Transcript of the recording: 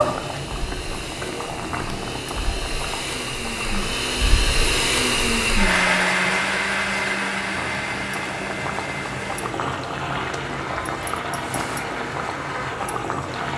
(no speech)